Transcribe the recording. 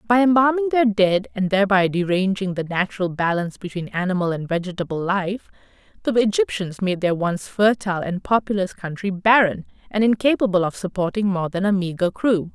By embalming their dead and thereby deranging the natural balance between animal and vegetable life, the Egyptians made their once fertile and populous country barren and incapable of supporting more than a meager crew.